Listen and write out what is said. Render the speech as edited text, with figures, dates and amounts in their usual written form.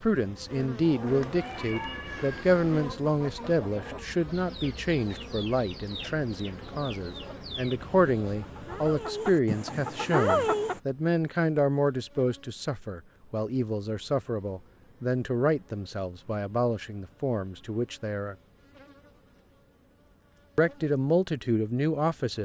Prudence indeed will dictate that governments long established should not be changed for light and transient causes, and accordingly all experience hath shown that mankind are more disposed to suffer while evils are sufferable, than to right themselves by abolishing the forms to which they are erected a multitude of new offices